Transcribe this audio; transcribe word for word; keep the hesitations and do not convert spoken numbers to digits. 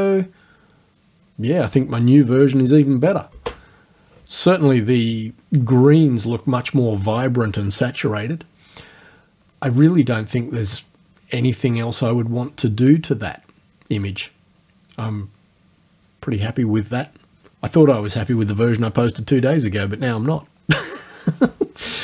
yeah, I think my new version is even better. Certainly the greens look much more vibrant and saturated. I really don't think there's anything else I would want to do to that image. I'm pretty happy with that. I thought I was happy with the version I posted two days ago, but now I'm not.